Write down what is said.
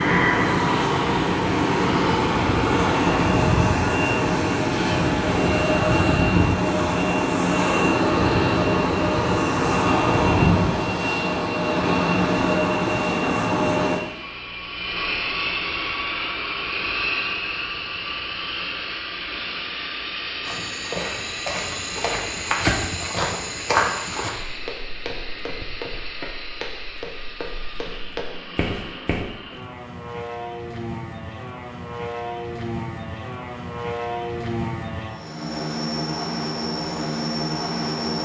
(no speech)